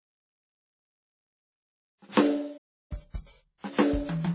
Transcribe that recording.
(no speech)